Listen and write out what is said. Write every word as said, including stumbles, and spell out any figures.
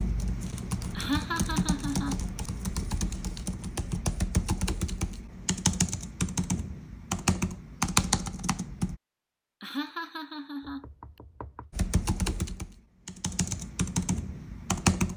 (no speech)